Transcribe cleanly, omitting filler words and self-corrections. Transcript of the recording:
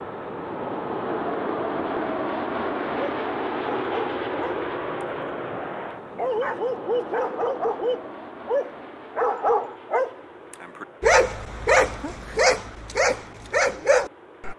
(no speech)